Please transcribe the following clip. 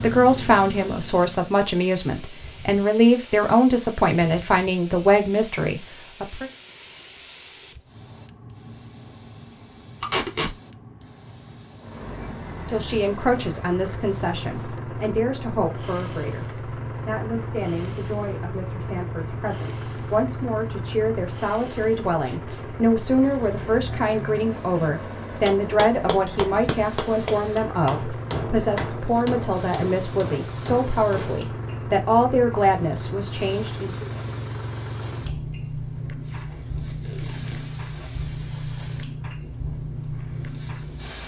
The girls found him a source of much amusement, and relieved their own disappointment at finding the Weg mystery till she encroaches on this concession, and dares to hope for a greater. Notwithstanding the joy of Mr. Sandford's presence, once more to cheer their solitary dwelling, no sooner were the first kind greetings over, than the dread of what he might have to inform them of possessed poor Matilda and Miss Woodley so powerfully that all their gladness was changed into